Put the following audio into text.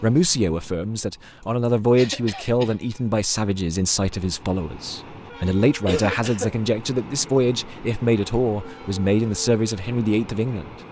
Ramusio affirms that on another voyage he was killed and eaten by savages in sight of his followers. And a late writer hazards the conjecture that this voyage, if made at all, was made in the service of Henry VIII of England.